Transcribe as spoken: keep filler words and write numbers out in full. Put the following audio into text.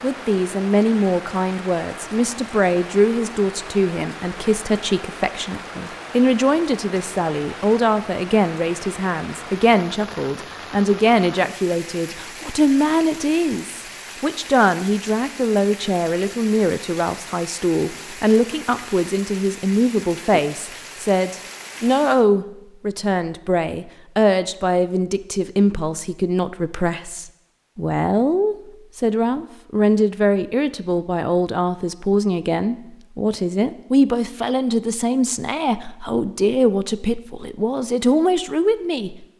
With these and many more kind words, Mister Bray drew his daughter to him and kissed her cheek affectionately. In rejoinder to this sally, old Arthur again raised his hands, again chuckled, and again ejaculated, "What a man it is!" Which done, he dragged the low chair a little nearer to Ralph's high stool, and looking upwards into his immovable face, said, "No," returned Bray, urged by a vindictive impulse he could not repress. "Well?" said Ralph, rendered very irritable by old Arthur's pausing again. "What is it?" "We both fell into the same snare. Oh dear, what a pitfall it was! It almost ruined me."